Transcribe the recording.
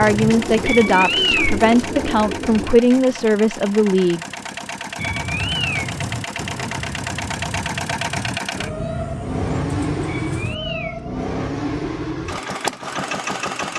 arguments they could adopt to prevent the Count from quitting the service of the League.